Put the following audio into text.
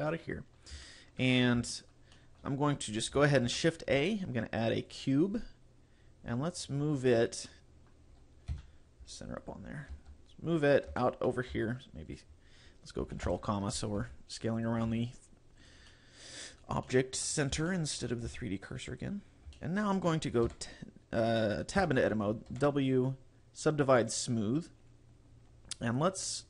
out of here. And I'm going to just go ahead and Shift A. I'm going to add a cube, and let's move it center up on there. Let's move it out over here. Maybe let's go Control comma so we're scaling around the object center instead of the 3D cursor again. And now I'm going to go tab into edit mode, W, subdivide smooth, and let's